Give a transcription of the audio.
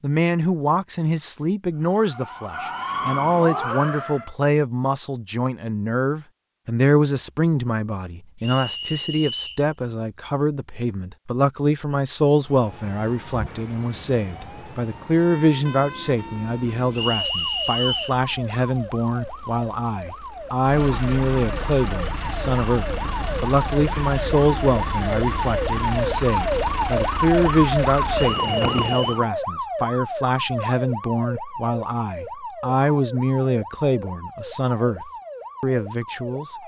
The man who walks in his sleep ignores the flesh and all its wonderful play of muscle, joint, and nerve. And there was a spring to my body, an elasticity of step as I covered the pavement. But luckily for my soul's welfare, I reflected and was saved. By the clearer vision vouchsafed me, I beheld Erasmus, fire-flashing heaven-born, while I was merely a clay-born, a son of earth. But luckily for my soul's welfare, I reflected and was saved. By the clearer vision vouchsafed me, I beheld Erasmus, fire-flashing heaven-born, while I was merely a clay-born, a son of earth. Of victuals,